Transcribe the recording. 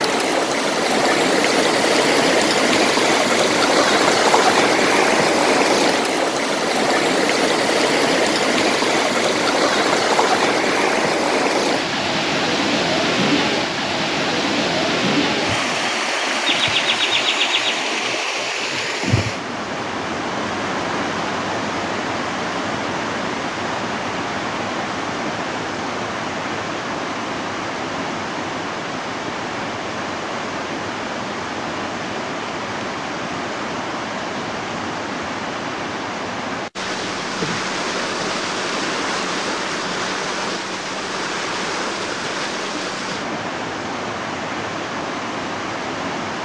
(no speech)